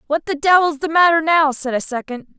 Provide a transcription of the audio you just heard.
"What the devil's the matter now?" said a second.